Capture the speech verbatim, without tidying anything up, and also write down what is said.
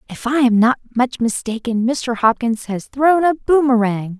If I am not much mistaken, Mister Hopkins has thrown a boomerang.